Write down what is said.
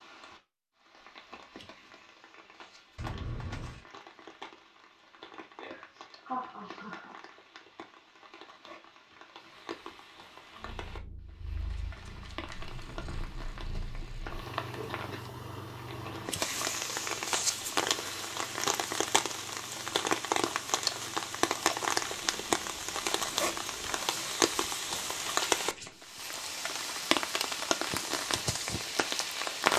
(no speech)